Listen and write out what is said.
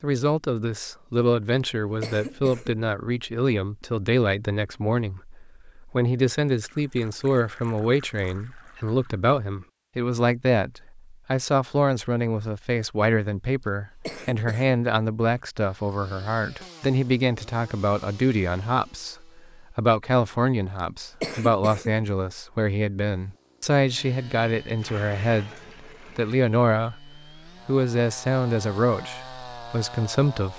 The result of this little adventure was that Philip did not reach Ilium till daylight the next morning. When he descended sleepy and sore from a way train, and looked about him, it was like that. I saw Florence running with a face whiter than paper, and her hand on the black stuff over her heart. Then he began to talk about a duty on hops, about Californian hops, about Los Angeles, where he had been. Besides, she had got it into her head that Leonora, who was as sound as a roach, was consumptive.